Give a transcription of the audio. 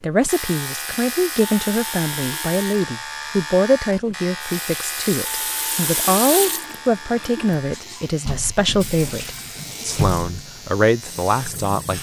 The recipe was kindly given to her family by a lady who bore the title here prefixed to it, and with all who have partaken of it, it is a special favourite. Sloane, arrayed to the last dot like